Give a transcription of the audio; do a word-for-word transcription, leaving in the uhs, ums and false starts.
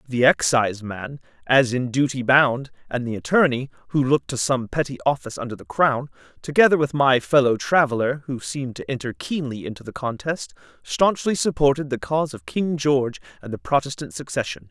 The exciseman, as in duty bound, and the attorney, who looked to some petty office under the crown, together with my fellow traveller, who seemed to enter keenly into the contest, staunchly supported the cause of King George and the Protestant succession.